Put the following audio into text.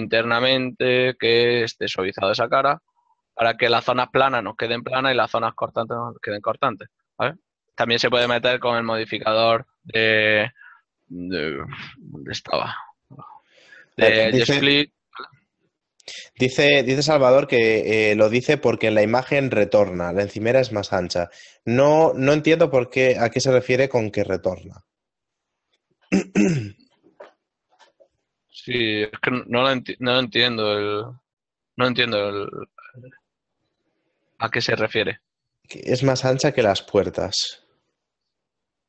internamente que esté suavizada esa cara para que las zonas planas nos queden planas y las zonas cortantes nos queden cortantes, ¿vale? También se puede meter con el modificador de ¿dónde estaba? De split. Dice Salvador que lo dice porque en la imagen retorna, la encimera es más ancha. No entiendo a qué se refiere con que retorna. Sí, es que no entiendo a qué se refiere. Es más ancha que las puertas.